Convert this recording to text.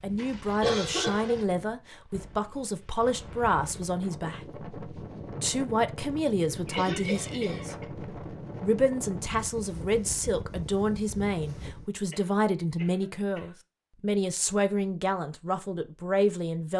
A new bridle of shining leather with buckles of polished brass was on his back. 2 white camellias were tied to his ears. Ribbons and tassels of red silk adorned his mane, which was divided into many curls. Many a swaggering gallant ruffled it bravely in velvet